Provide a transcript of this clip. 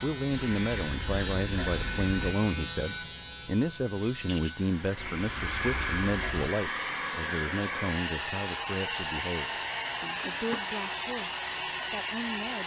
"We'll land in the meadow and try rising by the plains alone," he said. In this evolution it was deemed best for Mr. Swift and Ned to alight, as there was no telling just how the trail should be hove. "A big black horse, that I'm Ned,"